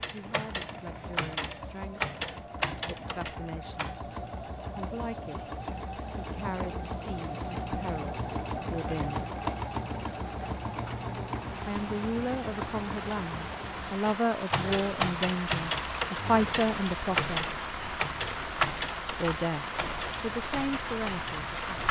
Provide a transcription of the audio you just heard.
He had its luxuriant strength, its fascination, and like it, he carried a seed of peril within. I am the ruler of a conquered land, a lover of war and danger, a fighter and a plotter, or death, with the same serenity.